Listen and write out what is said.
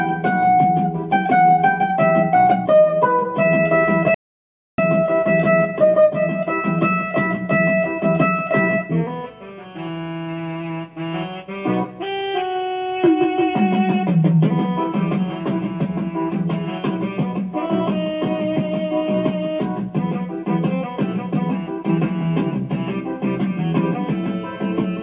(no speech)